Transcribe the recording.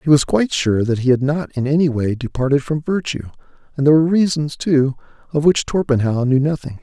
He was quite sure that he had not in any way departed from virtue, and there were reasons, too, of which Torpenhow knew nothing.